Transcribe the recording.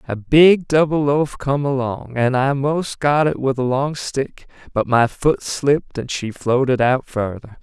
A big double loaf come along, and I most got it with a long stick, but my foot slipped and she floated out further.